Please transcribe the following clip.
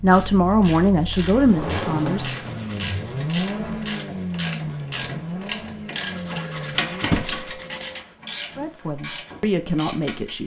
Now tomorrow morning I shall go to Mrs. Saunders. Bread for them. Maria cannot make it, she